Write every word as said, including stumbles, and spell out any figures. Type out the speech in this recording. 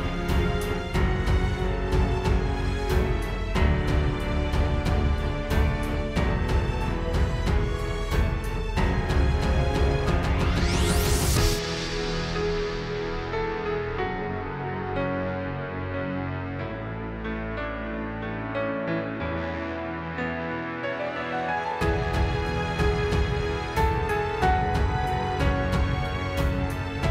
(no speech)